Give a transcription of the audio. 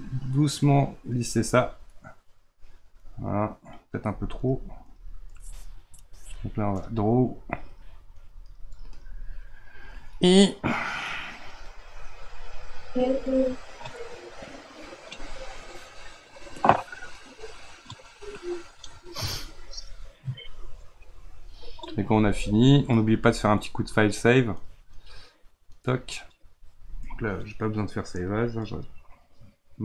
doucement lisser ça. Voilà, peut-être un peu trop. Donc là on va draw. Et quand on a fini, on n'oublie pas de faire un petit coup de file save. Toc. Donc là, j'ai pas besoin de faire save as.